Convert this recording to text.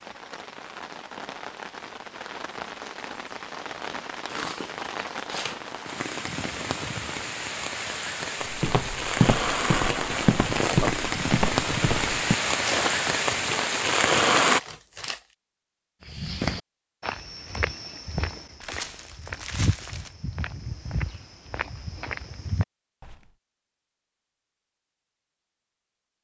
(no speech)